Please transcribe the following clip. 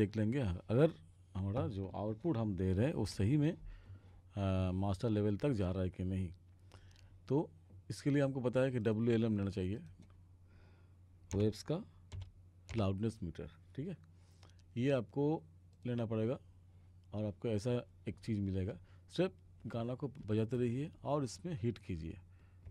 देख लेंगे। अगर हमारा जो आउटपुट हम दे रहे हैं वो सही में मास्टर लेवल तक जा रहा है कि नहीं। तो इसके लिए हमको पता है कि WLM लेना चाहिए, वेव्स का लाउडनेस मीटर, ठीक है। ये आपको लेना पड़ेगा और आपको ऐसा एक चीज़ मिलेगा। सिर्फ गाना को बजाते रहिए और इसमें हिट कीजिए,